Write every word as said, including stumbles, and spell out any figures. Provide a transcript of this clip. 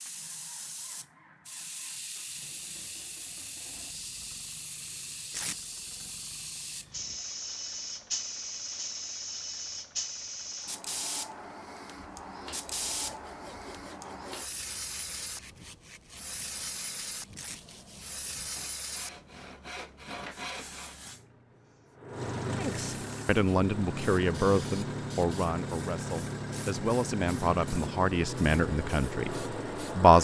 In London will carry a burthen, or run, or wrestle, as well as a man brought up in the hardiest manner in the country. Bos